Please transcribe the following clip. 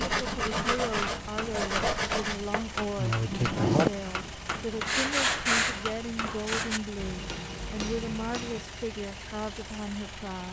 Such as heroes other with a long oar and high sail, with a timber painted red and gold and blue, and with a marvellous figure carved upon her prow.